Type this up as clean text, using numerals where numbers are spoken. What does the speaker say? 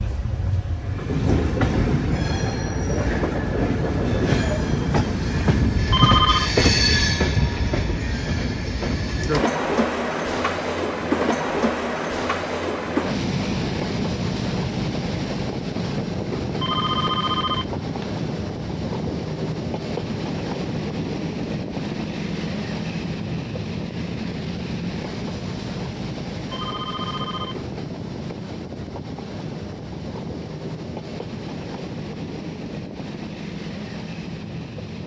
(no speech)